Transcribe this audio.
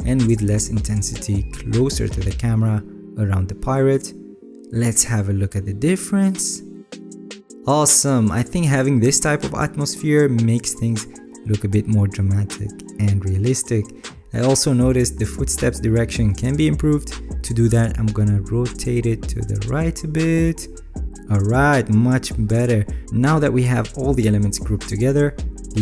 and with less intensity closer to the camera around the pirate. Let's have a look at the difference. Awesome! I think having this type of atmosphere makes things look a bit more dramatic and realistic. I also noticed the footsteps direction can be improved. To do that, I'm gonna rotate it to the right a bit. Alright, much better. Now that we have all the elements grouped together,